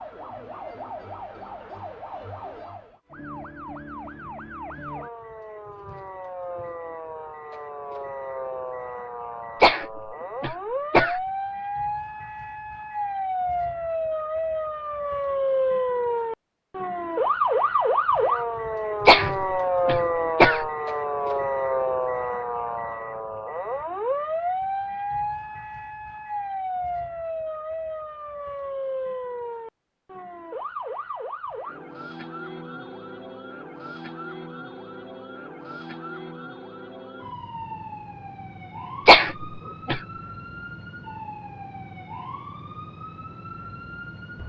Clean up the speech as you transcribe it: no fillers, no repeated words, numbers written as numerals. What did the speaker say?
(no speech)